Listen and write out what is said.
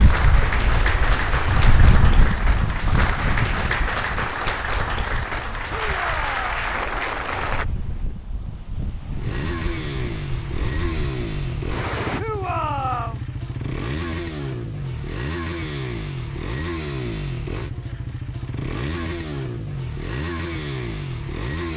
(no speech)